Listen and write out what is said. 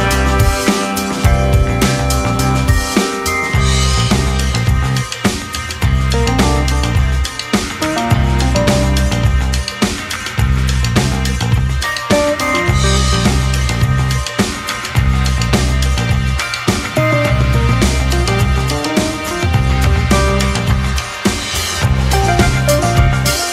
(no speech)